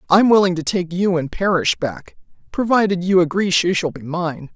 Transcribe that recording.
I'm willing to take you and Parrish back, provided you agree she shall be mine.